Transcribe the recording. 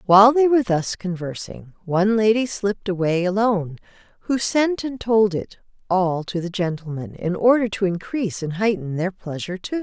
While they were thus conversing, one lady slipped away alone, who sent and told it all to the gentlemen, in order to increase and heighten their pleasure too.